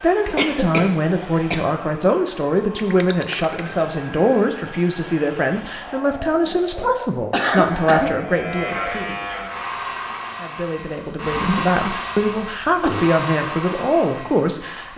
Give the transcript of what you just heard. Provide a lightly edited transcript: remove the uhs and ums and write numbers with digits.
Then had come the time when, according to Arkwright's own story, the two women had shut themselves indoors, refused to see their friends, and left town as soon as possible, not until after a great deal of pleading. Had Billy been able to bring this about, we will have to be on hand for them all, of course,